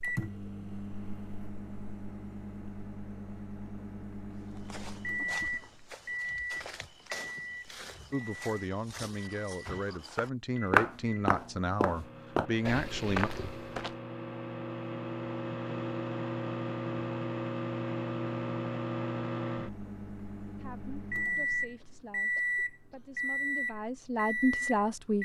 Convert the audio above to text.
Before the oncoming gale at the rate of 17 or 18 knots an hour, being actually Captain, you have saved his life, but this modern device lightened his last week.